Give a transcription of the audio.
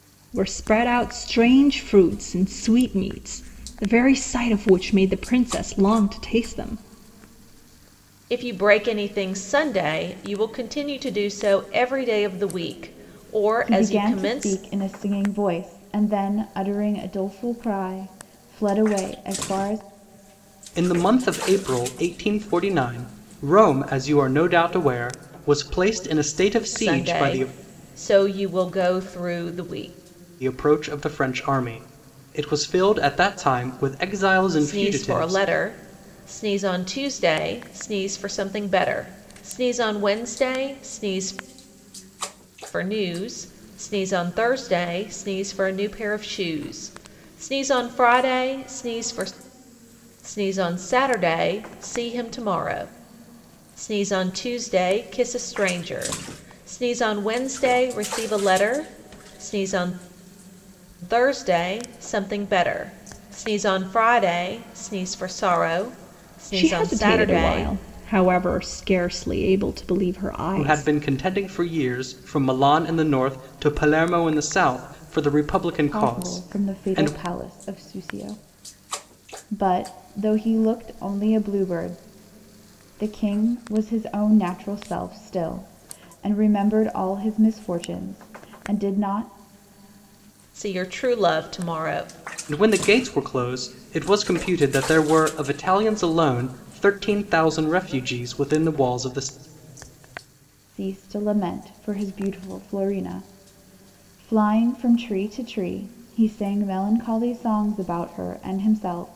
were spread out strange fruits and sweetmeats, the very sight of which made the princess long to taste them. If you break anything Sunday, you will continue to do so every day of the week, or as you commence... He began to speak in a singing voice, and then, uttering a doleful cry, fled away as far as... In the month of April 1849, Rome, as you are no doubt aware, was placed in a state of siege Sunday, by the... So you will go through the week. The approach of the French army. It was filled at that time with exiles and fugitives. Sneeze for a letter. Sneeze on Tuesday. Sneeze for something better. Sneeze on Wednesday. Sneeze for news. Sneeze on Thursday. Sneeze for a new pair of shoes. Sneeze on Friday. Sneeze for... Sneeze on Saturday. See him tomorrow. Sneeze on Tuesday. Kiss a stranger. Sneeze on Wednesday. Receive a letter. Sneeze on Thursday, something better. Sneeze on Friday, sneeze for sorrow. Sneeze on Saturday. A while, however, scarcely able to believe her eyes. Who had been contending for years, from Milan in the north to Palermo in the south, for the Republican cause. From the fatal palace of Susio. But, though he looked only a bluebird, the king was his own natural self still, and remembered all his misfortunes, and did not see your true love tomorrow. And when the gates were closed, it was computed that there were, of Italians alone, 13,000 refugees within the walls of the city. Ceased to lament for his beautiful Florina. Flying from tree to tree, he sang melancholy songs about her and himself,